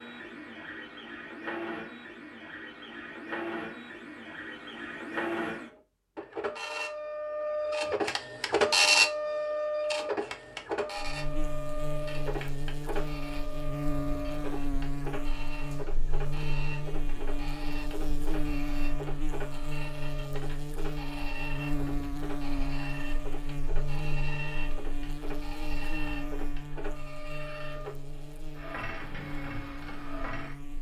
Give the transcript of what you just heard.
(no speech)